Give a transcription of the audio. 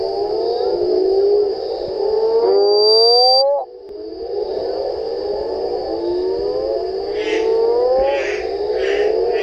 (no speech)